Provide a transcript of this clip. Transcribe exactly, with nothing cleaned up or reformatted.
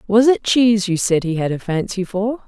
Was it cheese you said he had a fancy for?